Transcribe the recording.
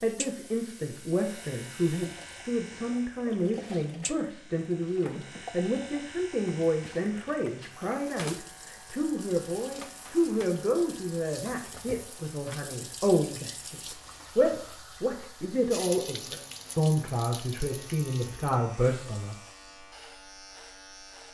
At this instant, Wester, who had stood some time listening, burst into the room, and with his hunting voice and phrase cried out, "To her, boy, to her, go to her, that's it, little honey, oh, that's it. Well, what, is it all over?" Storm clouds which we had seen in the sky burst on us.